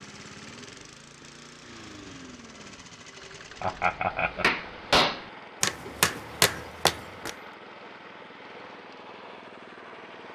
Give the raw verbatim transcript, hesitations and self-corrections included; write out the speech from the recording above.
(no speech)